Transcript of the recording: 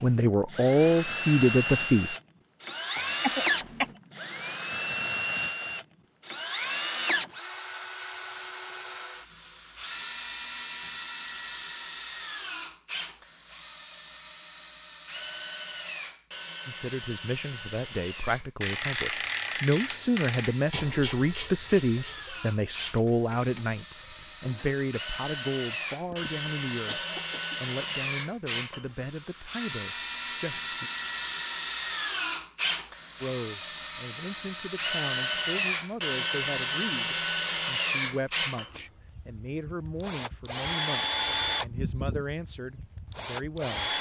when they were all seated at the feast. Considered his mission for that day practically accomplished. No sooner had the messengers reached the city than they stole out at night and buried a pot of gold far down in the earth and let down another into the bed of the Tiber. Just rose and went into the town and told his mother as they had agreed, and she wept much and made her mourning for many months. And his mother answered, "Very well.